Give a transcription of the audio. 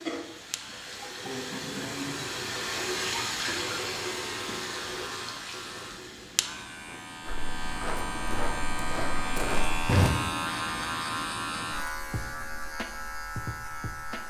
(no speech)